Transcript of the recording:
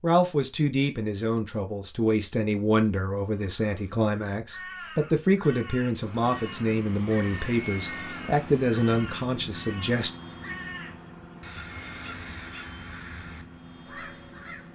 Ralph was too deep in his own troubles to waste any wonder over this anticlimax, but the frequent appearance of Moffat's name in the morning papers acted as an unconscious suggestion.